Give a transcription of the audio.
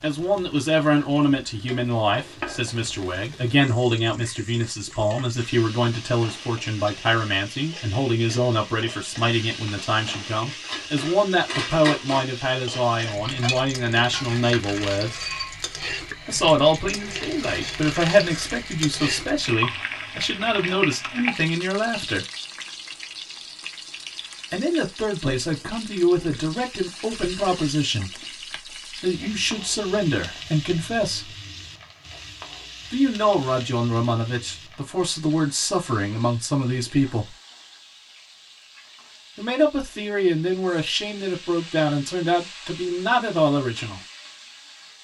As one that was ever an ornament to human life, says Mr. Wegg, again holding out Mr. Venus's palm as if he were going to tell his fortune by chiromancy, and holding his own up ready for smiting it when the time should come, as one that the poet might have had his eye on in writing the national naval words. I saw it all plain as daylight, but if I hadn't expected you so specially, I should not have noticed anything in your laughter. And in the third place, I've come to you with a direct and open proposition, that you should surrender and confess. Do you know, Rodion Romanovich, the force of the word suffering among some of these people? We made up a theory and then were ashamed that it broke down and turned out to be not at all original.